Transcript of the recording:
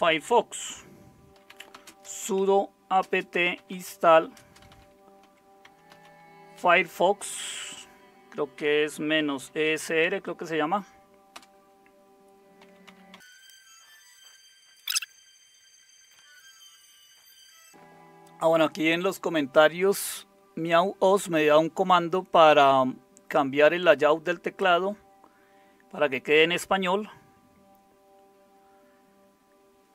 Firefox. Sudo apt install Firefox, creo que es -esr, creo que se llama. Bueno, aquí en los comentarios MiauOS me da un comando para cambiar el layout del teclado para que quede en español.